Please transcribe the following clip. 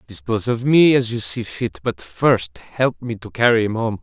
Dispose of me as you see fit, but first help me to carry him home.